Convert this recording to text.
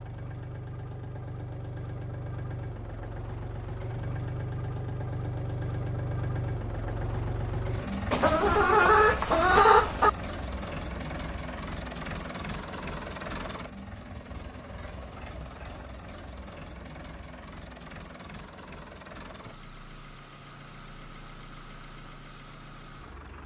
(no speech)